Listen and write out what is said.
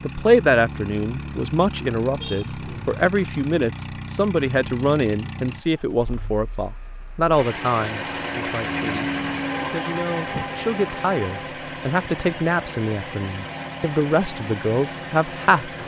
The play that afternoon was much interrupted, for every few minutes somebody had to run in and see if it wasn't 4 o'clock. "Not all the time," replied Katie, "because you know, she'll get tired and have to take naps in the afternoon. If the rest of the girls have half